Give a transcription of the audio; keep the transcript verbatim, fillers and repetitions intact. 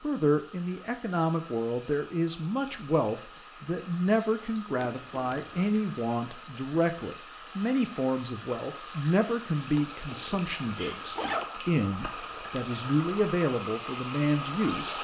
Further, in the economic world, there is much wealth that never can gratify any want directly. Many forms of wealth never can be consumption goods in that is newly available for the man's use